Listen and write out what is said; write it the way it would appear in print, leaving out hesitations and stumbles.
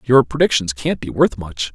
Your predictions can't be worth much.